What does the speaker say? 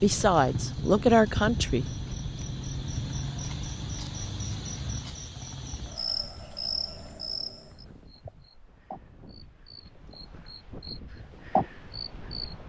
Besides, look at our country.